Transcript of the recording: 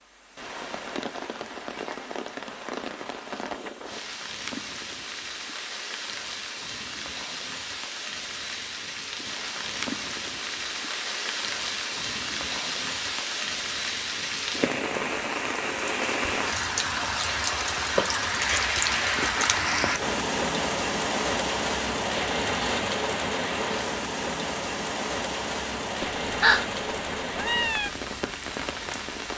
(no speech)